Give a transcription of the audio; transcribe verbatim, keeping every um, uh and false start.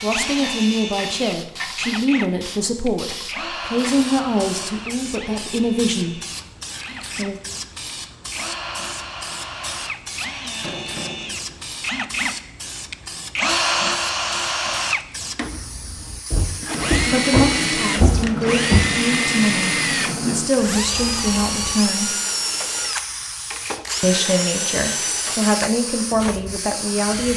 Grasping at a nearby chair, she leaned on it for support, closing her eyes to all but that inner vision. Her But the months passed and grew from few to many, and still her strength did not return. In nature, to have any conformity with that reality of